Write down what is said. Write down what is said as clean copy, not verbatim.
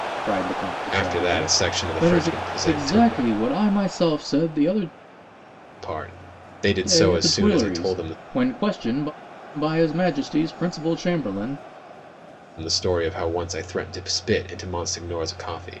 after that section of the freshman. Exactly what I myself said the other part. They did so as soon as I told them. When questioned by His Majesty's Principal Chamberlain. And the story of how once I threatened to spit into Monsignor's coffee.